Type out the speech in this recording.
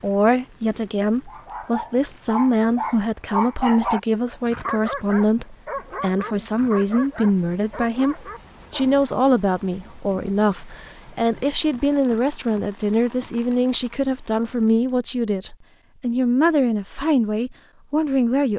Or, yet again, was this some man who had come upon Mr. Gilverthwaite's correspondent, and for some reason been murdered by him? "She knows all about me, or enough, and if she'd been in the restaurant at dinner this evening she could have done for me what you did." "And your mother in a fine way, wondering where you